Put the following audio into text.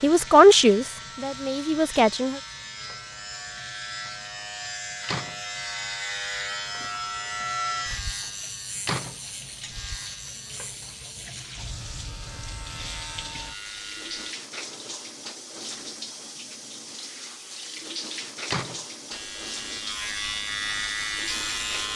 He was conscious that Maisie was catching her.